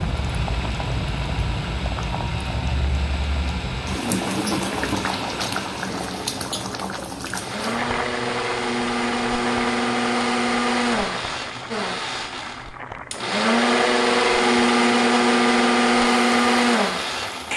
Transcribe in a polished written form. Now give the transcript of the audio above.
(no speech)